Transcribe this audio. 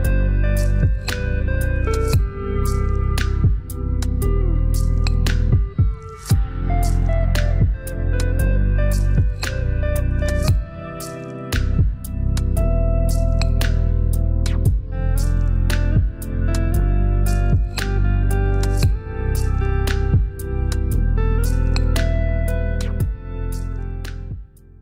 (no speech)